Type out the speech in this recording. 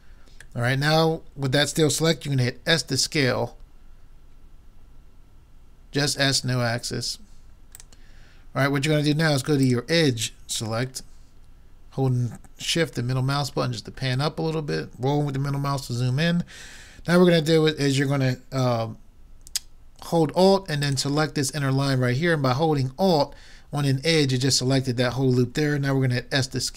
All right, now with that still select, you can hit S to scale. Just S, no axis. All right, what you're going to do now is go to your edge select, holding shift the middle mouse button just to pan up a little bit, rolling with the middle mouse to zoom in. Now what we're going to do is you're going to hold Alt and then select this inner line right here, and by holding Alt on an edge, it just selected that whole loop there. Now we're going to hit S to scale.